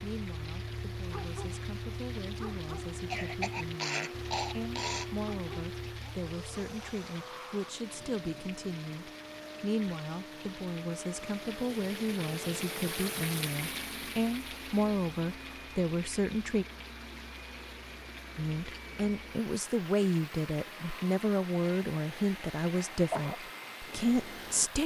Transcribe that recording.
Meanwhile, the boy was as comfortable where he was as he could be anywhere, and, moreover, there was certain treatment which should still be continued. Meanwhile, the boy was as comfortable where he was as he could be anywhere, and, moreover, there were certain treatment. And it was the way you did it, with never a word or a hint that I was different. Can't stand